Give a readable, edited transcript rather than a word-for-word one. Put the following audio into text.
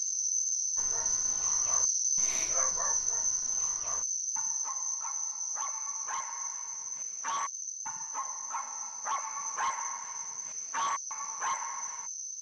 (no speech)